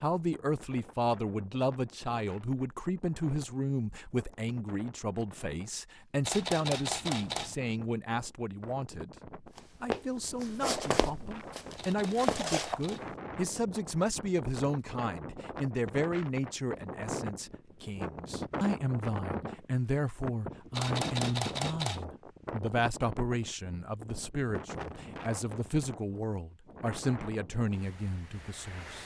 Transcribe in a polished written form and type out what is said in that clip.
How the earthly father would love a child who would creep into his room with angry, troubled face and sit down at his feet, saying when asked what he wanted, "I feel so naughty, Papa, and I want to get good." His subjects must be of his own kind, in their very nature and essence, kings. I am thine, and therefore I am thine. The vast operation of the spiritual, as of the physical world, are simply a turning again to the source.